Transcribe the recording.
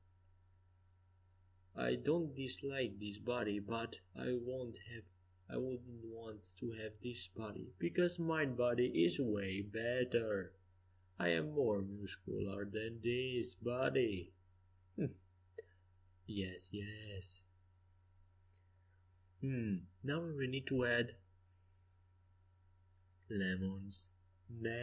I don't dislike this body, but I wouldn't want to have this body, because my body is way better. I am more muscular than this body. Yes. Now we need to add lemons.